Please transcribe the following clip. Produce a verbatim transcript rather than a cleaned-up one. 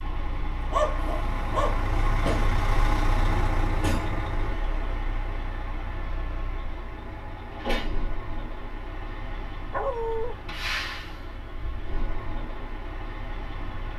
(no speech)